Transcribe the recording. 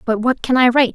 But what can I write?